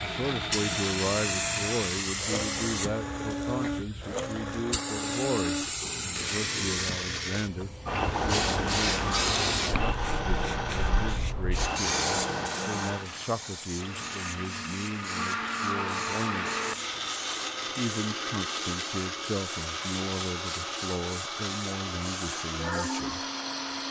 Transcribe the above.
shortest way to arrive at glory would be to do that for conscience which we do for glory. University of Alexander, Neon, Euphrates in his great theory, than that of Socrates in his mean and obscure employment. Even constancy itself has no other but a slower or more languishing motion.